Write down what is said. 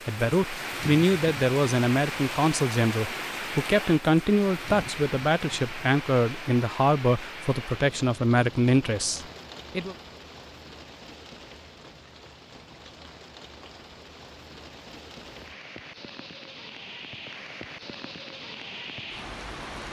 At Beirut, we knew that there was an American consul general who kept in continual touch with a battleship anchored in the harbor for the protection of American interests.